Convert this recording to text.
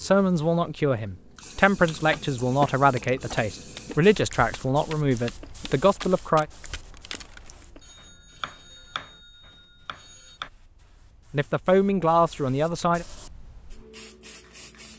Sermons will not cure him. Temperance lectures will not eradicate the taste. Religious tracts will not remove it. The gospel of Christ. And if the foaming glass are on the other side,